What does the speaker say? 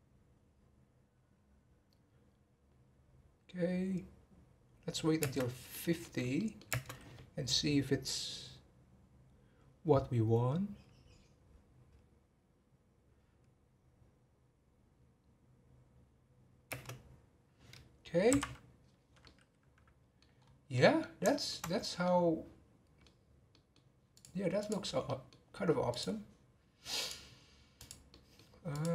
Okay, let's wait until 50 and see if it's what we want. Okay. Yeah, that's how. Yeah, that looks kind of awesome.